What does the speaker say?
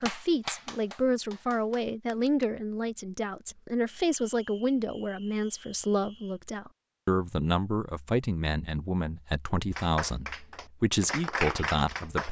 her feet like birds from far away that linger in light and doubt, and her face was like a window where a man's first love looked out. The number of fighting men and women at 20,000, which is equal to that of the